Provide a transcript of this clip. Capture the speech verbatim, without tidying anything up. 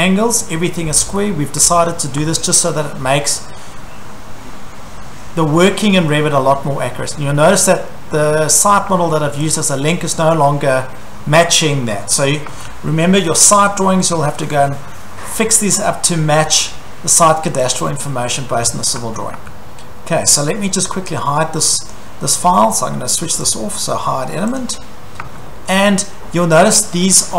angles, everything is square. We've decided to do this just so that it makes the working in Revit a lot more accurate. And you'll notice that the site model that I've used as a link is no longer matching that. So you, remember your site drawings, you'll have to go and fix these up to match the site cadastral information based on the civil drawing. Okay, so let me just quickly hide this this file. So I'm going to switch this off, so hide element, and you'll notice these